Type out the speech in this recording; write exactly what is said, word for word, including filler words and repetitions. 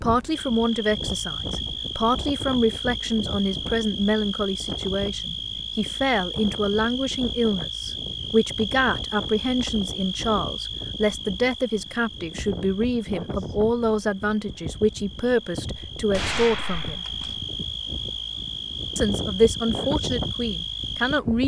partly from want of exercise, partly from reflections on his present melancholy situation, he fell into a languishing illness, which begat apprehensions in Charles lest the death of his captive should bereave him of all those advantages which he purposed to extort from him. The absence of this unfortunate queen cannot really